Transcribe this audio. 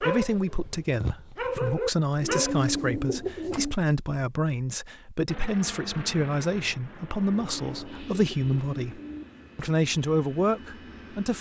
Everything we put together, from hooks and eyes to skyscrapers, is planned by our brains, but depends for its materialisation upon the muscles of the human body. Inclination to overwork and to